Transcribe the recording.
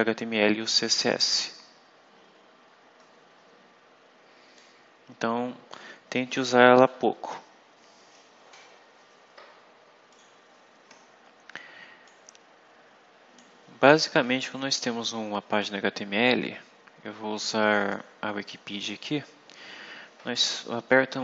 HTML e o CSS. Então, tente usar ela pouco. Basicamente, quando nós temos uma página HTML, eu vou usar a Wikipedia aqui. Nós apertamos